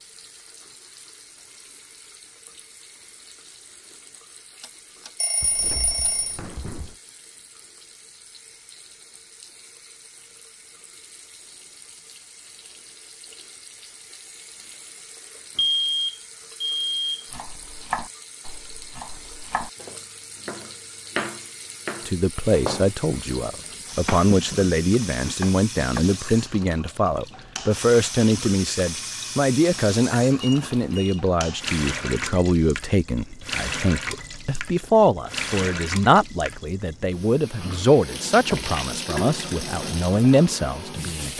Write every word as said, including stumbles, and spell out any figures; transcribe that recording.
To the place I told you of, upon which the lady advanced and went down, and the prince began to follow. But first, turning to me, said, "My dear cousin, I am infinitely obliged to you for the trouble you have taken. I thank you." If befall us, for it is not likely that they would have extorted such a promise from us without knowing themselves to be in a